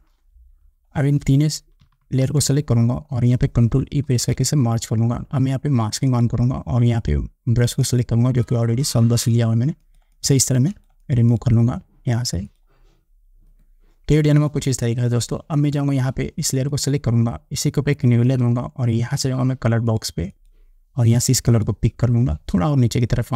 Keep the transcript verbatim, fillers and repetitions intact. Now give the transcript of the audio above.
अब इन तीनों लेयर को सेलेक्ट करूँगा और यहाँ पे कंट्रोल ई प्रेस करके से मार्च करूँगा। अब मैं यहाँ पे मास्किंग ऑन करूँगा और यहाँ पे ब्रश को सिलेक्ट करूँगा जो कि ऑलरेडी सॉफ्ट ब्रश लिया हुआ है मैंने, इसे इस तरह मैं रिमूव कर लूँगा यहाँ से। तो ये डिजाइन में कुछ इस तरीके से दोस्तों। अब मैं जाऊँगा यहाँ पे इस लेयर को सेलेक्ट करूँगा, इसी के ऊपर एक न्यू लेयर लूँगा और यहाँ से जाऊँगा मैं कलर बॉक्स पे और यहाँ से इस कलर को पिक कर लूँगा, थोड़ा और नीचे की तरफ